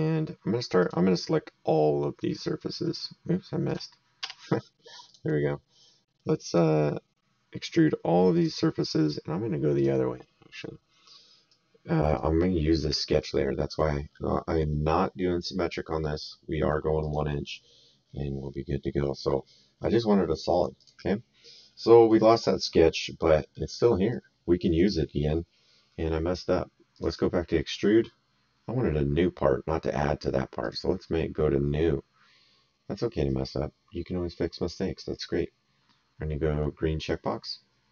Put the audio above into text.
And I'm going to select all of these surfaces. Oops, I missed. There we go. Let's extrude all of these surfaces, and I'm going to go the other way, actually. I'm going to use this sketch layer. That's why I am not doing symmetric on this. We are going 1 inch, and we'll be good to go. So I just wanted a solid. Okay. So we lost that sketch, but it's still here. We can use it again, and I messed up. Let's go back to extrude. I wanted a new part, not to add to that part. So let's go to new. That's okay to mess up. You can always fix mistakes. That's great. I'm going to go green checkbox.